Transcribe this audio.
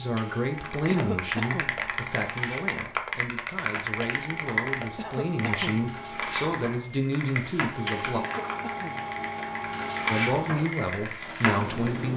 Our great plane motion attacking the land, and the tides raise and lower this planing machine so that its denuding tooth is a block. Above mean level, now 20 feet